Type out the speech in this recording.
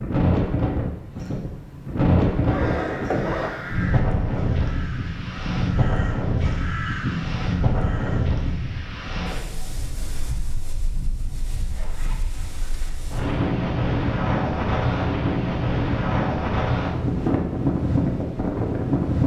(no speech)